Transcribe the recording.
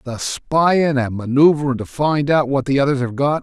The spying and maneuvering to find out what the others have got,